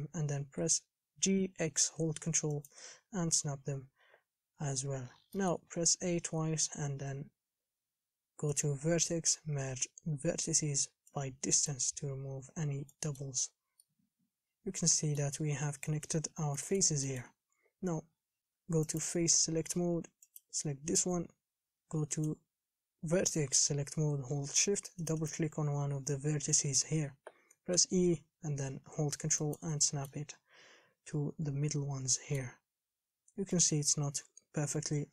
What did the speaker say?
and then press G, X, hold Control and snap them as well. Now press A twice and then go to vertex, merge vertices by distance to remove any doubles. You can see that we have connected our faces here. Now go to face select mode, select this one, go to vertex select mode, hold shift, double click on one of the vertices here, press E and then hold Control and snap it to the middle ones here. You can see it's not perfectly